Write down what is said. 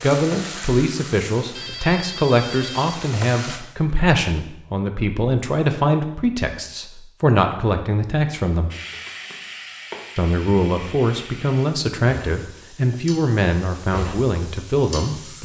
Governors, police officials, tax collectors often have compassion on the people and try to find pretexts for not collecting the tax from them. Their rule of force become less attractive, and fewer men are found willing to fill them.